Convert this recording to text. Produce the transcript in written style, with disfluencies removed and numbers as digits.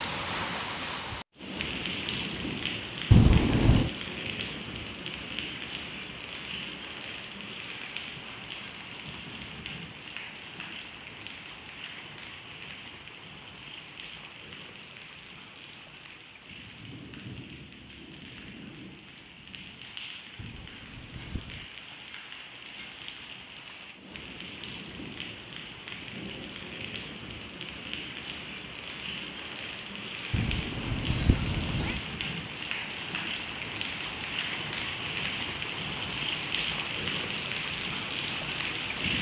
(no speech)